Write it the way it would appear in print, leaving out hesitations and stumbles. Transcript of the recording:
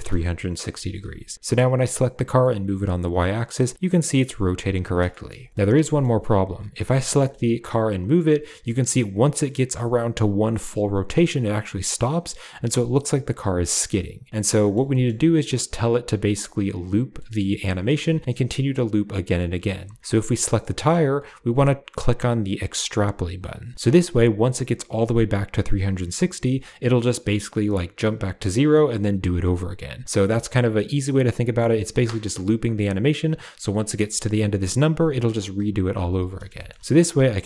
360 degrees. So now when I select the car and move it on the y-axis, you can see it's rotating correctly. Now there is one more problem. If I select the car and move it, you can see once it gets around to one full rotation, it actually stops, and so it looks like the car is skidding. And so what we need to do is just tell it to basically loop the animation and continue to loop again and again. So if we select the tire, we want to click on the extrapolate button. So this way, once it gets all the way back to 360, it'll just basically like jump back to 0 and then do it over again. So that's kind of an easy way to think about it. It's basically just looping the animation. So once it gets to the end of this number, it'll just redo it all over again. So this way I